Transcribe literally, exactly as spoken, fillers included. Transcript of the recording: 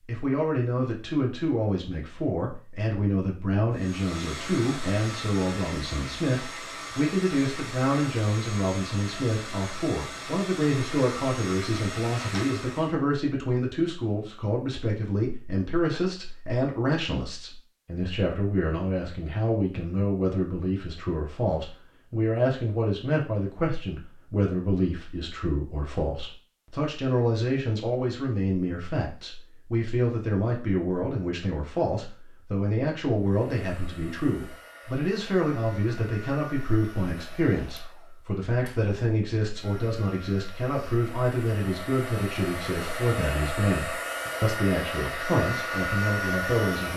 If we already know that two and two always make four, and we know that Brown and Jones are two, and so are Robinson and Smith, we can deduce that Brown and Jones and Robinson and Smith are four. One of the great historic controversies in philosophy is the controversy between the two schools called respectively empiricists and rationalists. In this chapter, we are not asking how we can know whether a belief is true or false. We are asking what is meant by the question whether a belief is true or false. Such generalizations always remain mere facts. We feel that there might be a world in which they were false, though in the actual world they happen to be true. But it is fairly obvious that they cannot be proved by experience, for the fact that a thing exists or does not exist cannot prove either that it is good that it should exist or that it is bad. Thus the actual occurrence, mathematical methods of